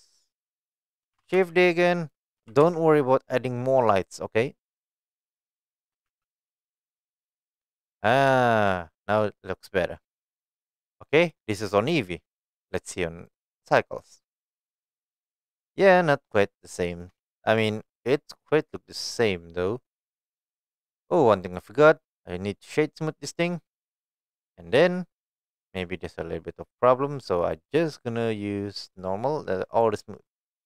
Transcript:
Shift D again. Don't worry about adding more lights, okay? Now it looks better. Okay, this is on Eevee. Let's see on Cycles. Yeah, not quite the same. I mean, it quite look the same though. Oh, one thing I forgot. I need to shade smooth this thing. And then, maybe there's a little bit of problem. So I'm just gonna use normal, all the smooth.